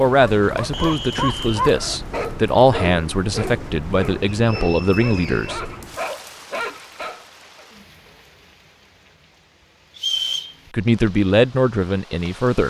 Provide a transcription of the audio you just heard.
Or rather, I suppose the truth was this, that all hands were disaffected by the example of the ringleaders. Could neither be led nor driven any further.